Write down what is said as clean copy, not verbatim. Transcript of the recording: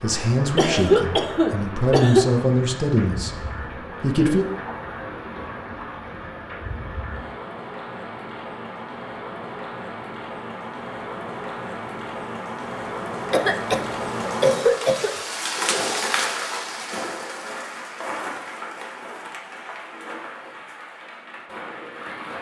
His hands were shaking, and he prided himself on their steadiness. He could feel...